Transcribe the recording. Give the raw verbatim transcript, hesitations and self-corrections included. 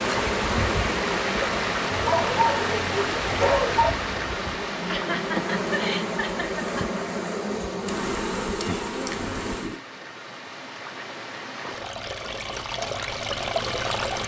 (no speech)